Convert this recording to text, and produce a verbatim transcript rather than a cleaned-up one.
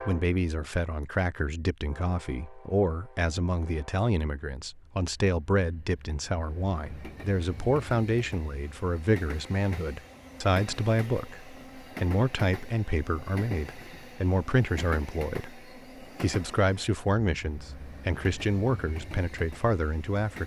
when babies are fed on crackers dipped in coffee, or, as among the Italian immigrants, on stale bread dipped in sour wine, there's a poor foundation laid for a vigorous manhood. Decides to buy a book, and more type and paper are made, and more printers are employed. He subscribes to foreign missions, and Christian workers penetrate farther into Africa.